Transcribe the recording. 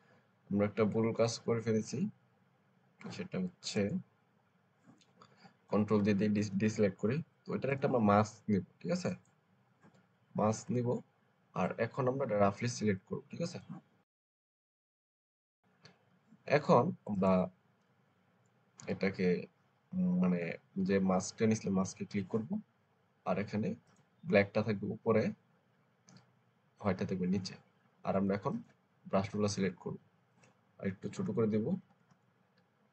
আমরা একটা ভুল কাজ করে ফেলেছি, সেটা হচ্ছে কন্ট্রোল দিয়ে ডিসিলেক্ট করি। তো এটার একটা আমরা মাস্ক নিব, ঠিক আছে, মাস্ক নিব। আর এখন আমরা রাফলি সিলেক্ট করব, ঠিক আছে। এখন আমরা এটাকে মানে যে মাস্কটা নিছিলাম মাস্কে ক্লিক করব, আর এখানে ব্ল্যাকটা থাকবে উপরে, হোয়াইটটা থাকবে নিচে। আর আমরা এখন ব্রাশ টুলটা সিলেক্ট করব, আর একটু ছোট করে দেব।